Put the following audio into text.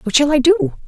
What shall I do?